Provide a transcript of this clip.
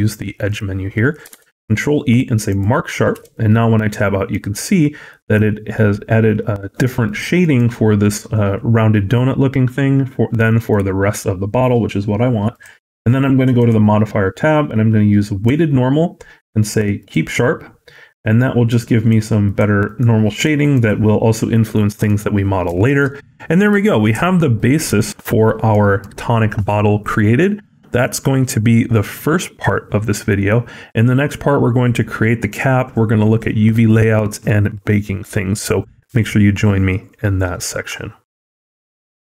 use the edge menu here, Control E and say Mark Sharp. And now when I tab out, you can see that it has added a different shading for this rounded donut looking thing than for the rest of the bottle, which is what I want. And then I'm going to go to the modifier tab and I'm going to use weighted normal and say keep sharp. And that will just give me some better normal shading that will also influence things that we model later. And there we go. We have the basis for our tonic bottle created. That's going to be the first part of this video. In the next part, we're going to create the cap. We're going to look at UV layouts and baking things. So make sure you join me in that section.